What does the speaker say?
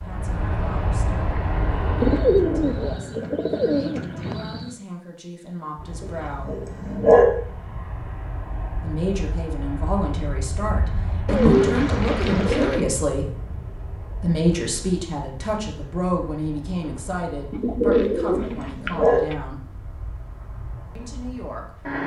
around his handkerchief and mopped his brow. The Major gave an involuntary start and then turned to look at him curiously. The Major's speech had a touch of the brogue when he became excited, but recovered when he calmed down. To New York.